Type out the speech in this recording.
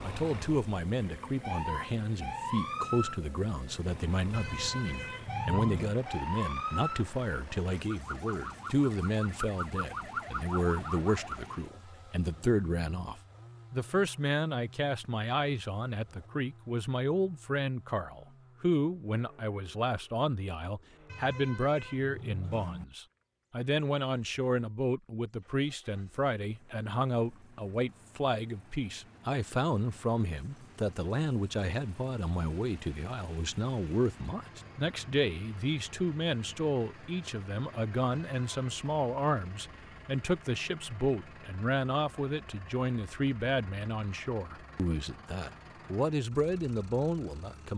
I told 2 of my men to creep on their hands and feet close to the ground so that they might not be seen, and when they got up to the men, not to fire till I gave the word. 2 of the men fell dead, and they were the worst of the crew, and the 3rd ran off. The first man I cast my eyes on at the creek was my old friend Carl, who, when I was last on the isle, had been brought here in bonds. I then went on shore in a boat with the priest and Friday and hung out a white flag of peace. I found from him that the land which I had bought on my way to the isle was now worth much. Next day, these 2 men stole each of them a gun and some small arms, and took the ship's boat and ran off with it to join the 3 bad men on shore. Who is it that? What is bred in the bone will not come